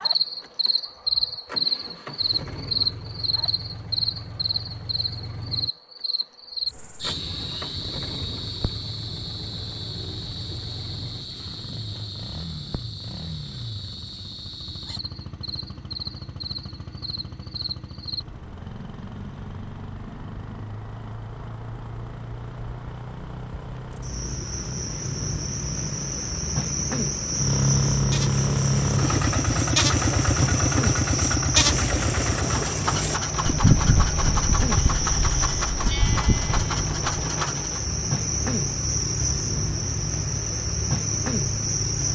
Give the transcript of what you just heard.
(no speech)